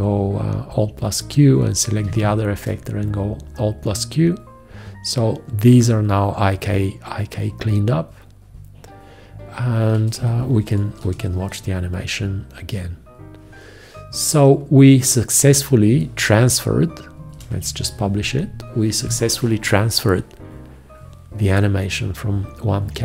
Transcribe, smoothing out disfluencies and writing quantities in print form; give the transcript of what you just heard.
go Alt plus Q and select the other effector and go Alt plus Q. So these are now IK cleaned up, and we can watch the animation again. So we successfully transferred, let's just publish it, we successfully transferred the animation from one